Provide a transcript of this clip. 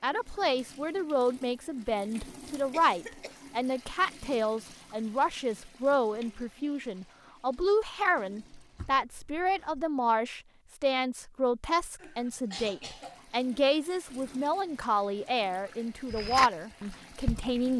At a place where the road makes a bend to the right, and the cattails and rushes grow in profusion, a blue heron, that spirit of the marsh, stands grotesque and sedate, and gazes with melancholy air into the water, containing